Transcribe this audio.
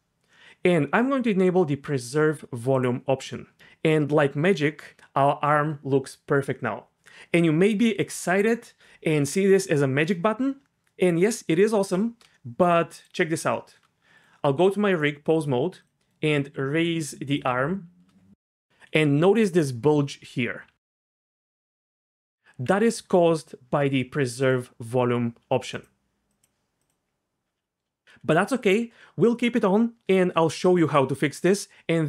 And I'm going to enable the preserve volume option. And like magic, our arm looks perfect now. And you may be excited and see this as a magic button. And yes, it is awesome, but check this out. I'll go to my rig pose mode and raise the arm. And notice this bulge here. That is caused by the preserve volume option. But that's okay, we'll keep it on and I'll show you how to fix this, and